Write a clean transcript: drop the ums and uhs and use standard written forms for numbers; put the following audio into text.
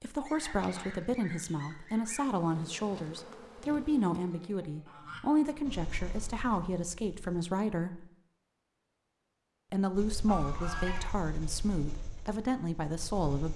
If the horse browsed with a bit in his mouth and a saddle on his shoulders, there would be no ambiguity, only the conjecture as to how he had escaped from his rider. And the loose mold was baked hard and smooth, evidently by the soul of a